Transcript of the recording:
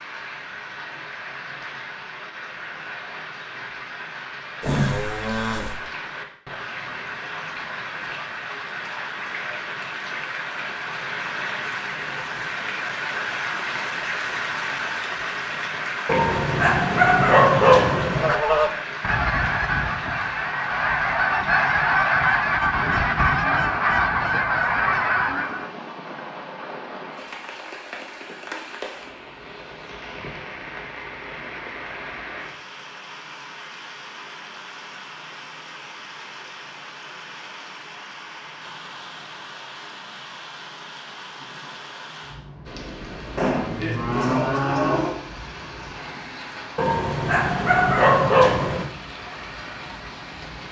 (no speech)